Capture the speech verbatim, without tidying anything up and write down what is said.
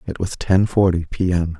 It was ten forty p m